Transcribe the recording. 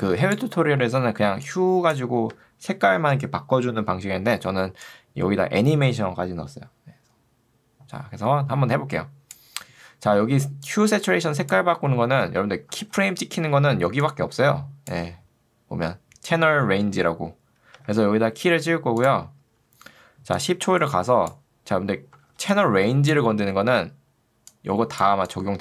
그 해외 튜토리얼에서는 그냥 휴 가지고 색깔만 이렇게 바꿔주는 방식인데 저는 여기다 애니메이션까지 넣었어요. 자, 그래서 한번 해볼게요. 자, 여기 휴 세츄레이션 색깔 바꾸는 거는 여러분들 키프레임 찍히는 거는 여기밖에 없어요. 네, 보면 채널 레인지라고. 그래서 여기다 키를 찍을 거고요. 자, 10초를 가서 자, 여러분들 채널 레인지를 건드는 거는 요거 다 아마 적용